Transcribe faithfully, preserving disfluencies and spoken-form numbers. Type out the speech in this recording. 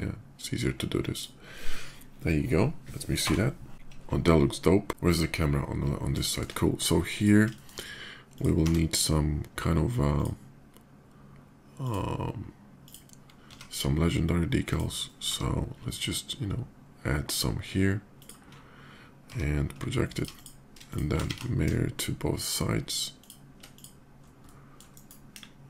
Yeah, it's easier to do this. There you go. Let me see that. Oh, that looks dope. Where's the camera on the, on this side? Cool. So here we will need some kind of uh, um, some legendary decals. So let's just, you know, add some here and project it, and then mirror to both sides.